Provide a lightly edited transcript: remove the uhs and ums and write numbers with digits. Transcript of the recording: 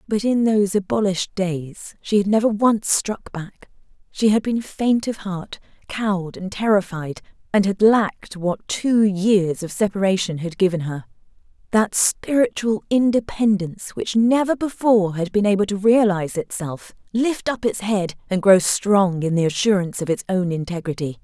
But in those abolished days she had never once struck back. She had been faint of heart, cowed and terrified, and had lacked what 2 years of separation had given her. That spiritual independence which never before had been able to realize itself, lift up its head and grow strong in the assurance of its own integrity.